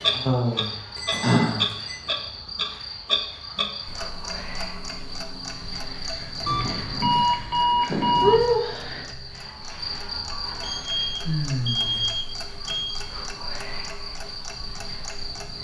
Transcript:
(no speech)